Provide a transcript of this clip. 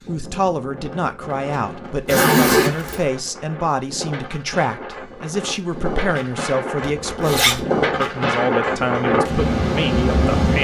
Ruth Tolliver did not cry out, but every muscle in her face and body seemed to contract, as if she were preparing herself for the explosion. Curtains all the time he was putting me up the